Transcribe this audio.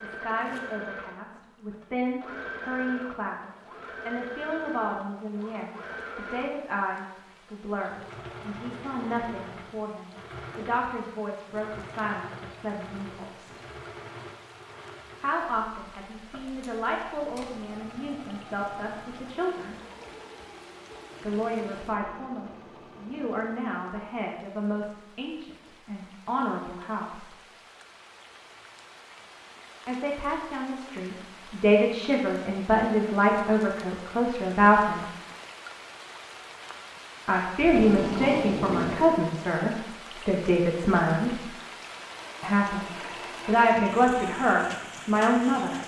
The sky was overcast with thin, hurrying clouds, and the feeling of autumn was in the air. But David's eyes were blurred, and he saw nothing before him. The doctor's voice broke the silence with sudden impulse. How often had he seen the delightful old man amuse himself thus with the children? The lawyer replied formally, "You are now the head of a most ancient and honorable house." As they passed down the street, David shivered and buttoned his light overcoat closer about him. "I fear you mistake me for my cousin, sir," said David, smiling. "Happily, but I have neglected her, my own mother.